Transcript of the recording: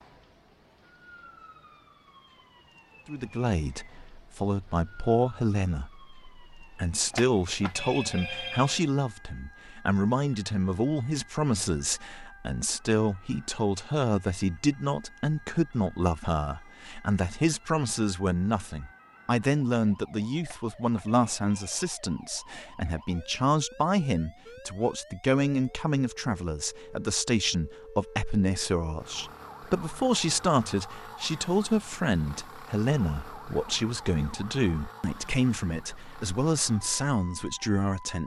Through the glade, followed by poor Helena. And still she told him how she loved him, and reminded him of all his promises, and still he told her that he did not and could not love her, and that his promises were nothing. I then learned that the youth was one of Larsan's assistants, and had been charged by him to watch the going and coming of travellers at the station of Epinay-sur-Orge. But before she started, she told her friend, Helena, what she was going to do. It came from it, as well as some sounds which drew our attention.